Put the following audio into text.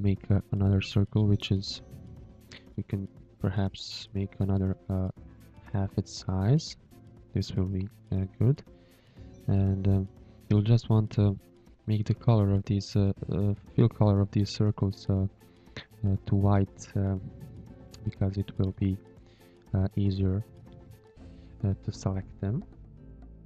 make another circle, which is, we can perhaps make another half its size. This will be good. And you'll just want to make the color of these fill color of these circles to white, because it will be easier to select them.